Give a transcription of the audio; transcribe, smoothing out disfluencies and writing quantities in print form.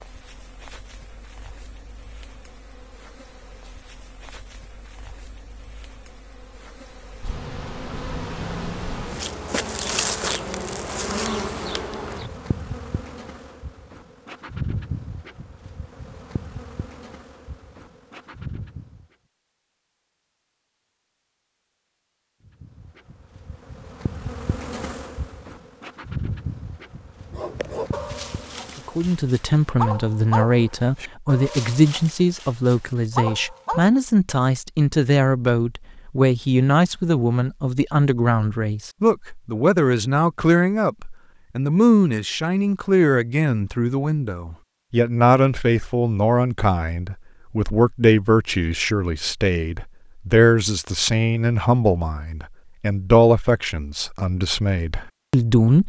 According to the temperament of the narrator or the exigencies of localization, man is enticed into their abode, where he unites with a woman of the underground race. Look, the weather is now clearing up, and the moon is shining clear again through the window. Yet not unfaithful nor unkind, with workday virtues surely stayed, theirs is the sane and humble mind, and dull affections undismayed. Till dawn,